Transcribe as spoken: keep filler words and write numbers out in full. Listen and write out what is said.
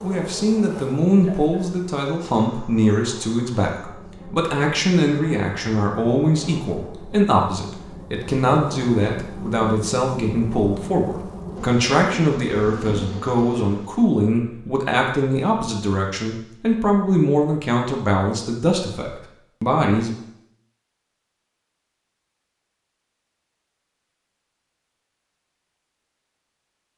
We have seen that the moon pulls the tidal hump nearest to its back. But action and reaction are always equal and opposite. It cannot do that without itself getting pulled forward. Contraction of the Earth as it goes on cooling would act in the opposite direction and probably more than counterbalance the dust effect. Bodies